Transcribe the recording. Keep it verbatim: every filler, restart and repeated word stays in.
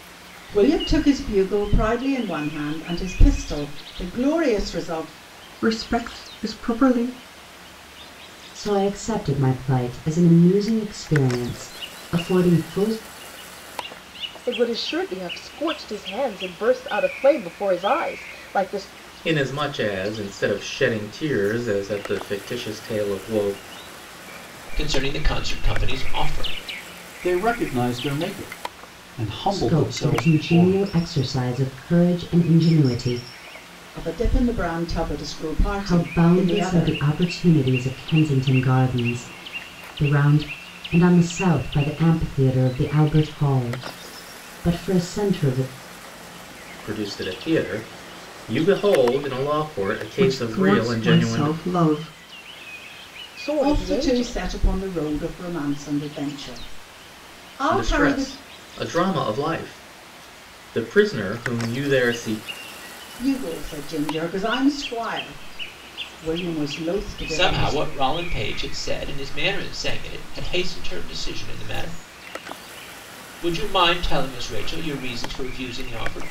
William took his bugle proudly in one hand and his pistol, the glorious result. Respect is properly. So I accepted my plight as an amusing experience, affording full... It would assuredly have scorched his hands and burst out of flame before his eyes, like this... Inasmuch as, instead of shedding tears as at the fictitious tale of woe concerning the concert company's offer, they recognized their maker and humbled themselves. A congenial exercise of courage and ingenuity. Of a dip in the brown tub at a school party. How boundless are the opportunities of Kensington Gardens, the round, and on the south by the amphitheatre of the Albert Hall. But for a centre of it, produced at a theatre, you behold in a law court a case of real and genuine love. So off the two set upon the road of romance and adventure. I'll distress, the... a drama of life. The prisoner whom you there see. You go, said Ginger, because I'm squire. William was loath to get Somehow what Roland Page had said and his manner in saying it had hastened her decision in the matter. Would you mind telling us, Rachel, your reasons for refusing the offer?